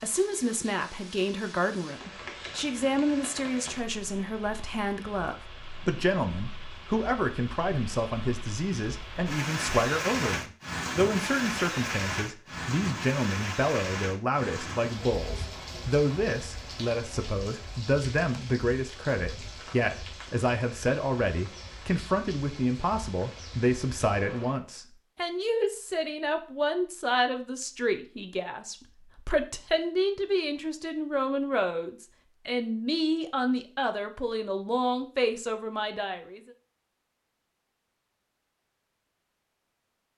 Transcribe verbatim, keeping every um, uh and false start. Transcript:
As soon as Miss Mapp had gained her garden room, she examined the mysterious treasures in her left-hand glove. But gentlemen, whoever can pride himself on his diseases and even swagger over them? Though in certain circumstances, these gentlemen bellow their loudest like bulls. Though this, let us suppose, does them the greatest credit, yet, as I have said already, confronted with the impossible, they subside at once. And you sitting up one side of the street, he gasped, pretending to be interested in Roman roads, and me on the other pulling a long face over my diaries.